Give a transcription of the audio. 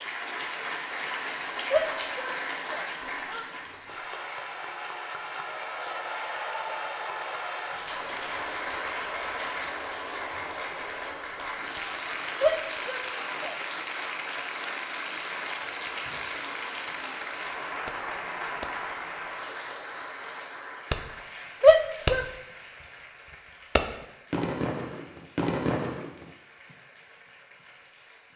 (no speech)